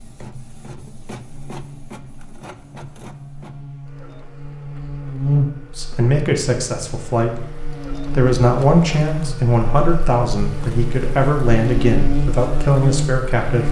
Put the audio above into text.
and make a successful flight. There was not one chance in 100,000 that he could ever land again without killing his spare captive